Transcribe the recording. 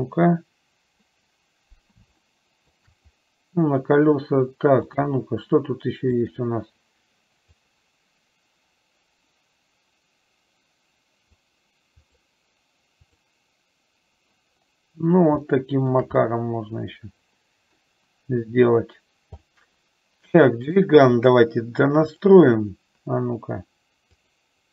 Ну-ка. Ну, на колеса. Так, а ну-ка, что тут еще есть у нас? Ну, вот таким макаром можно еще сделать. Так, двиган давайте донастроим. А ну-ка.